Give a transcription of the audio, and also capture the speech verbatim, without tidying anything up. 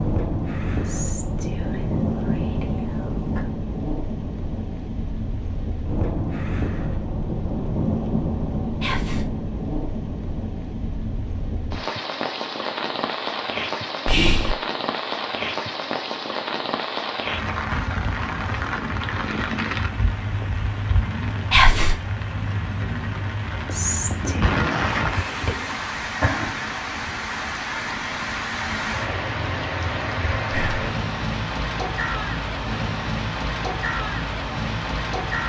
Student Radio. F. E. F. Student Radio.